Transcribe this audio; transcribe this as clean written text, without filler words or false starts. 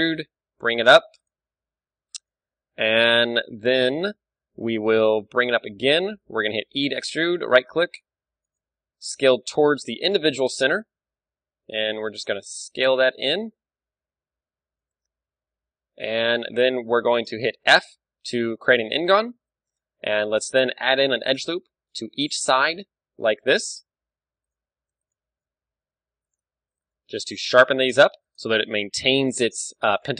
bring it up, and then we will bring it up again. We're going to hit E to extrude, right click, scale towards the individual center, and we're just going to scale that in. And then we're going to hit F to create an N-gon, and let's then add in an edge loop to each side like this, just to sharpen these up so that it maintains its pentagon